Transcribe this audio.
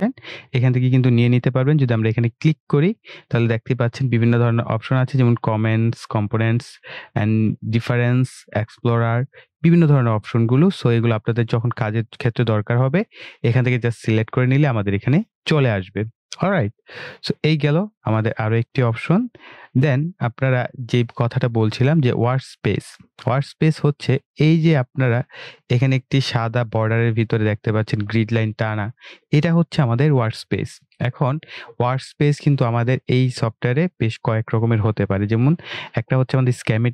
এখান থেকে কিন্তু নিয়ে নিতে পারবেন। যদি আমরা এখানে ক্লিক করি তাহলে দেখতে পাচ্ছেন বিভিন্ন ধরনের অপশন আছে, যেমন comments, components and difference, explorer, বিভিন্ন ধরনের অপশনগুলো। সো এগুলো আপনাদের যখন কাজের ক্ষেত্রে দরকার হবে এখান থেকে জাস্ট সিলেক্ট করে নিলে আমাদের এখানে চলে আসবে। অলরাইট, সো এই গেল আমাদের আরো একটি অপশন। দেন আপনারা যে কথাটা বলছিলাম যে ওয়ার্কস্পেস হচ্ছে এই যে আপনারা এখানে একটি সাদা বর্ডারের ভিতরে দেখতে পাচ্ছেন গ্রিড লাইন টানা, এটা হচ্ছে আমাদের ওয়ার্কস্পেস। এখন ওয়ার্কস্পেস কিন্তু আমাদের এই সফটওয়্যারে বেশ কয়েক রকমের হতে পারে, যেমন একটা হচ্ছে আমাদের স্কেমেটিক